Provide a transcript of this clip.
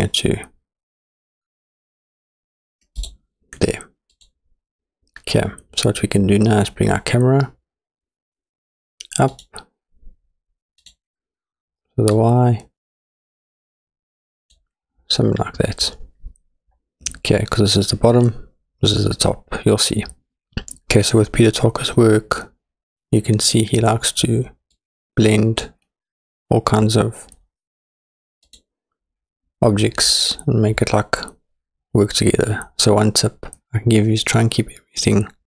2, there. Okay, so what we can do now is bring our camera up to the Y, something like that. Okay, because this is the bottom, this is the top, you'll see. Okay, so with Peter Talker's work, you can see he likes to blend all kinds of objects and make it like work together. So one tip I can give you is try and keep everything